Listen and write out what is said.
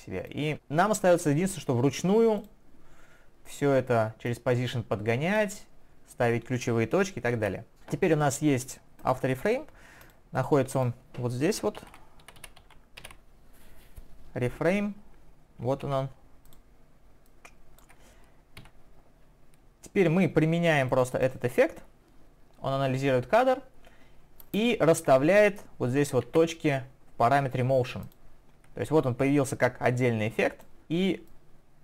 себе. И нам остается единственное, что вручную все это через position подгонять, ставить ключевые точки и так далее. Теперь у нас есть авторефрейм. Находится он вот здесь вот. Рефрейм. Вот он. Теперь мы применяем просто этот эффект. Он анализирует кадр и расставляет вот здесь вот точки в параметре motion. То есть вот он появился как отдельный эффект. И